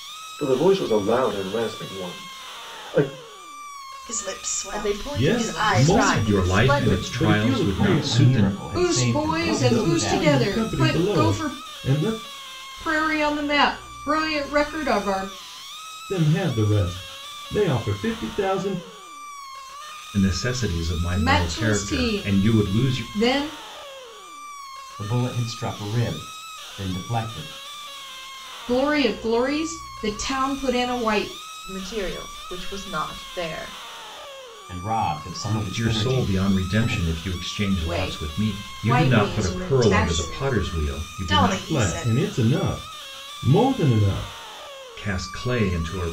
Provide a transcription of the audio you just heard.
but the voice was a loud and rasping one. His lips swelled. His eyes most of your life and its trials would not suit them. Boost, boys, and boost together. Put Gopher Prairie on the map. Brilliant record of our... Then have the rest. They offer 50,000... The necessities of my moral character, and you would lose your... Then... The bullet had struck a rib, then deflected. Glory of glories, the town put in a white material, which was not there. And robbed of some of its your soul beyond redemption if you exchange lots with me. You did not put a pearl under the potter's wheel. You did not flesh, and it's enough. More than enough. Cast clay into a